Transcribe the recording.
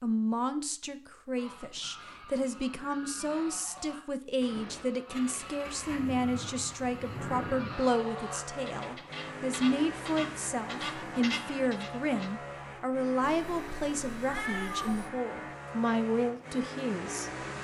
a monster crayfish that has become so stiff with age that it can scarcely manage to strike a proper blow with its tail, has made for itself, in fear of Grim, a reliable place of refuge in the hole. My will to his.